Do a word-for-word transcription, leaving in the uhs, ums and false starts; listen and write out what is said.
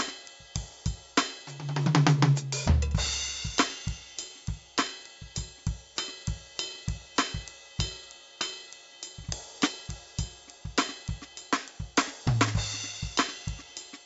(no speech)